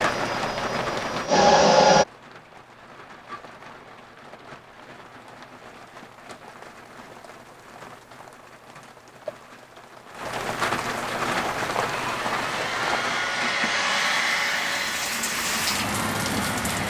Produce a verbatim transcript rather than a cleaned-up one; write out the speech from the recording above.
(no speech)